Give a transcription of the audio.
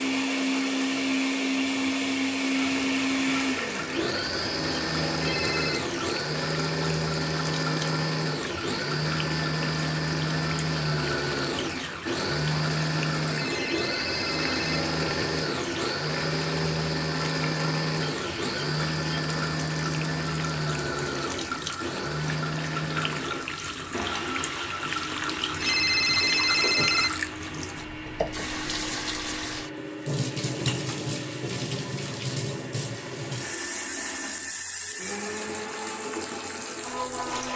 (no speech)